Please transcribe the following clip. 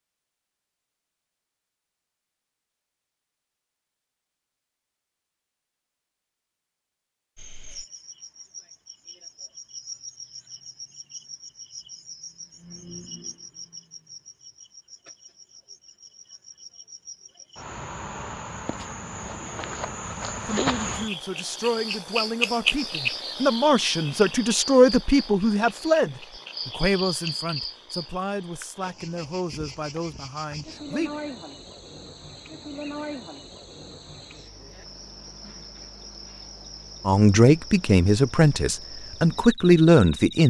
The moon cubes are destroying the dwelling of our people, and the Martians are to destroy the people who have fled. The Quabos in front, supplied with slack in their hoses by those behind, leap. Drake became his apprentice and quickly learned the ins